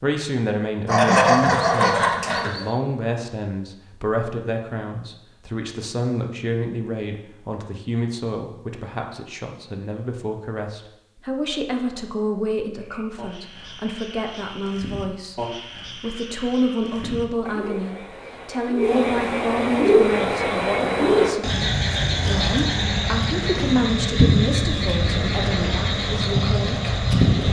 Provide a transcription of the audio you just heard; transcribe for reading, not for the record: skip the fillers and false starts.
Very soon they remained only a huge head with long bare stems, bereft of their crowns, through which the sun luxuriantly rayed onto the humid soil which perhaps its shots had never before caressed. How was she ever to go away into comfort and forget that man's voice, with the tone of unutterable agony, telling more by farthings words of what had happened? Well, I think we can manage to give Mr. Fulton evidence, if you call it.